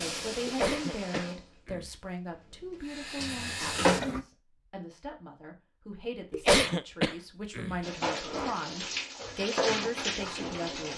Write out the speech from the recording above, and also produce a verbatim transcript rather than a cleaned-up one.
where they had been buried, there sprang up two beautiful young apples, and the stepmother, who hated the sacred trees, which reminded her of the crime, gave orders that they should be uprooted.